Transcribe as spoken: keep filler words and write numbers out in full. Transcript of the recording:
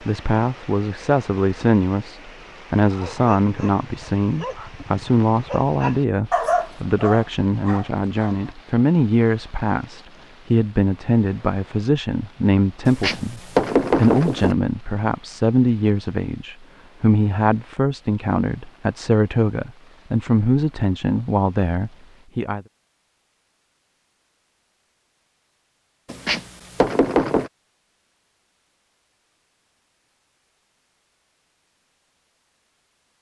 This path was excessively sinuous, and as the sun could not be seen, I soon lost all idea of the direction in which I had journeyed. For many years past, he had been attended by a physician named Templeton, an old gentleman, perhaps seventy years of age, whom he had first encountered at Saratoga, and from whose attention, while there, he either